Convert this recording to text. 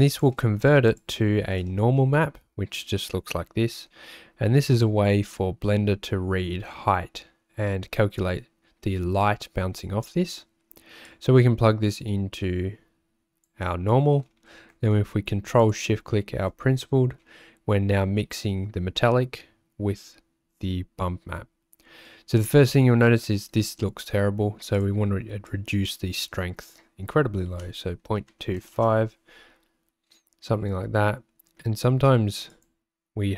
This will convert it to a normal map, which just looks like this. And this is a way for Blender to read height and calculate the light bouncing off this. So we can plug this into our normal. Then if we Control Shift click our principled, we're now mixing the metallic with the bump map. So the first thing you'll notice is this looks terrible. So we want to reduce the strength incredibly low. So 0.25, something like that. And sometimes we